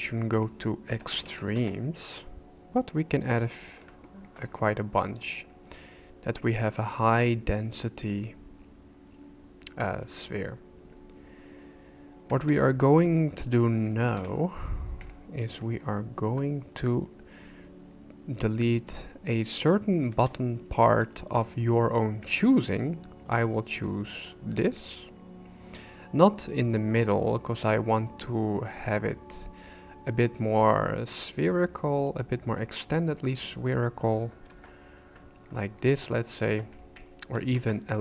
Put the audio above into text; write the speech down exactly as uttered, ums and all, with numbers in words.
Shouldn't go to extremes, but we can add a, f a quite a bunch. That we have a high density uh, sphere. What we are going to do now is we are going to delete a certain button part of your own choosing. I will choose this. Not in the middle, because I want to have it a bit more spherical, a bit more extendedly spherical, like this, let's say, or even a